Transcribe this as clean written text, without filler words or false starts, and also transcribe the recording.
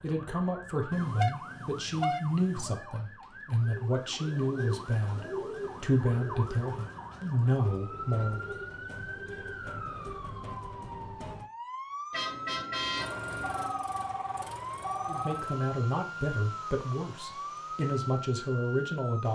It had come up for him then that she knew something, and that what she knew was bad. Too bad to tell him. No more. Make the matter not better, but worse, inasmuch as her original adoption